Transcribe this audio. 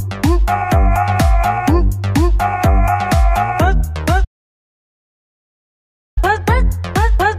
(no speech)